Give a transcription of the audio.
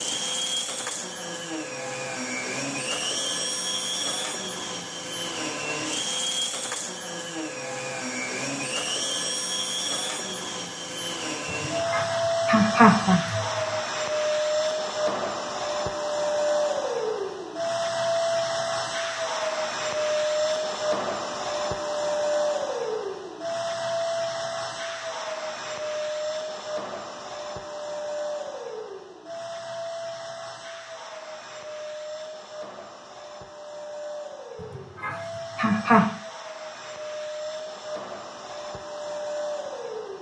(no speech)